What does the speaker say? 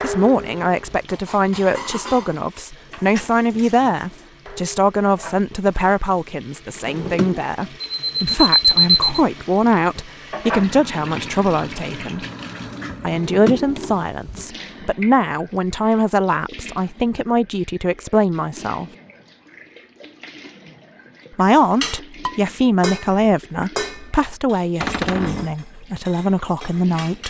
This morning I expected to find you at Chistoganov's. No sign of you there. Chistoganov sent to the Perepalkins, the same thing there. In fact, I am quite worn out. You can judge how much trouble I've taken. I endured it in silence, but now, when time has elapsed, I think it my duty to explain myself. My aunt, Yefima Nikolaevna, passed away yesterday evening, at 11 o'clock in the night.